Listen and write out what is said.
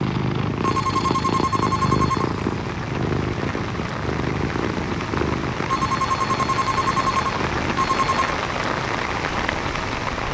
(no speech)